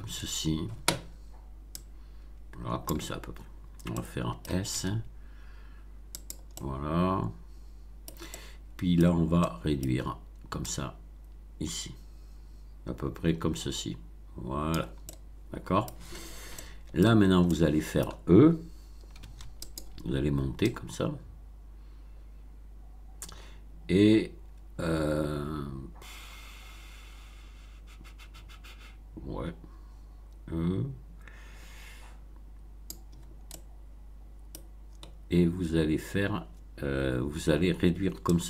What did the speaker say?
ceci. Voilà, comme ça à peu près. On va faire un S. Voilà. Puis là, on va réduire comme ça, ici. À peu près comme ceci. Voilà. D'accord? Là, maintenant, vous allez faire E. Vous allez monter comme ça. Et ouais. Et vous allez faire, vous allez réduire comme ceci.